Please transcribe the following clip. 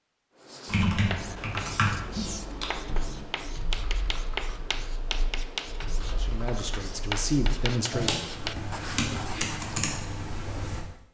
Magistrates to receive demonstration.